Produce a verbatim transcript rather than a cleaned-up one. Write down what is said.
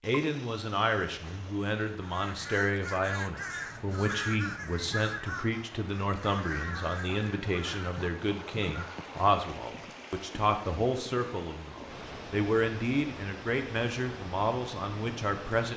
Aidan was an Irishman who entered the monastery of Iona, from which he was sent to preach to the Northumbrians on the invitation of their good king, Oswald, which taught the whole circle of knowledge. They were indeed in a great measure the models on which our present